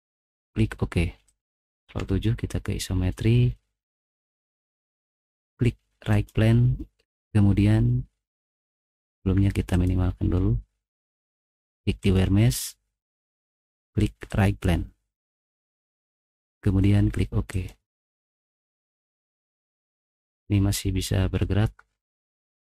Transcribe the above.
klik OK. Kalau 7 kita ke isometri, klik right plane, kemudian sebelumnya kita minimalkan dulu, klik di wire mesh, klik right plane, kemudian klik OK. Ini masih bisa bergerak,